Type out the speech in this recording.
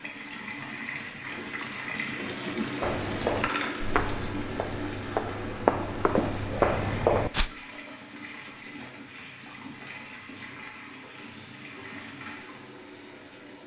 (no speech)